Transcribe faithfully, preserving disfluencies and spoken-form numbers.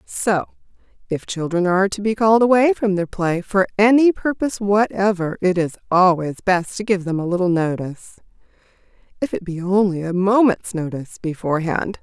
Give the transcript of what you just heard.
So, if children are to be called away from their play for any purpose whatever, it is always best to give them a little notice. If it be only a moment's notice beforehand,